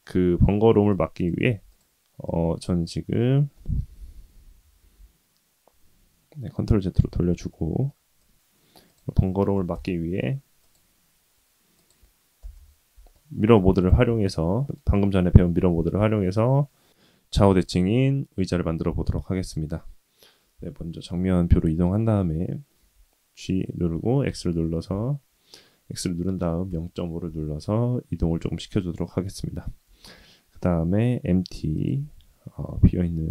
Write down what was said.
그 번거로움을 막기 위해 저는 지금 컨트롤 Z로 돌려주고 번거로움을 막기 위해 미러 모드를 활용해서 방금 전에 배운 미러 모드를 활용해서 좌우 대칭인 의자를 만들어 보도록 하겠습니다. 먼저 정면표로 이동한 다음에 G 누르고 X를 눌러서 X를 누른 다음 0.5를 눌러서 이동을 조금 시켜주도록 하겠습니다. 그 다음에 MT 비어있는